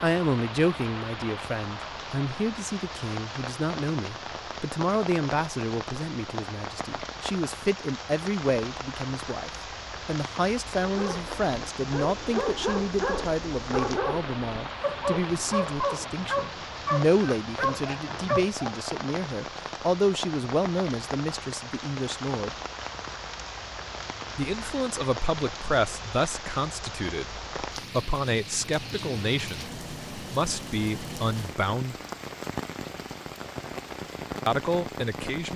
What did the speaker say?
"I am only joking, my dear friend. I am here to see the king, who does not know me. But tomorrow the ambassador will present me to his majesty. She was fit in every way to become his wife, and the highest families of France did not think that she needed the title of Lady Albemarle to be received with distinction. No lady considered it debasing to sit near her, although she was well known as the mistress of the English lord." The influence of a public press thus constituted upon a skeptical nation must be unbounded. Article and occasional